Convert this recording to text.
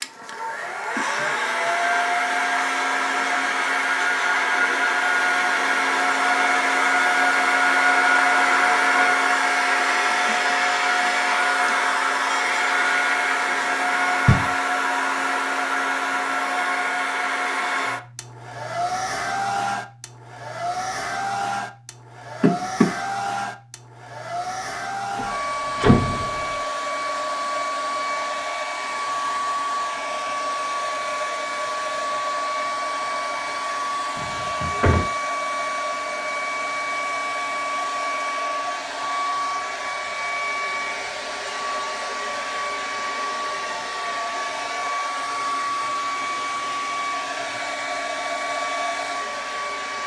(no speech)